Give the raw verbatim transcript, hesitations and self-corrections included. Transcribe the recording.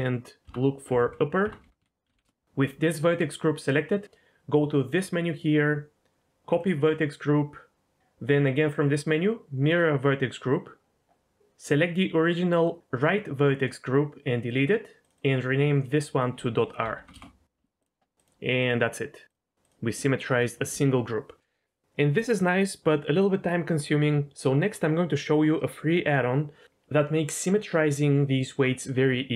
and look for upper. With this vertex group selected, go to this menu here, copy vertex group, then again from this menu, mirror vertex group, select the original right vertex group and delete it, and rename this one to .r. And that's it. We symmetrized a single group. And this is nice, but a little bit time consuming, so next I'm going to show you a free add-on that makes symmetrizing these weights very easy.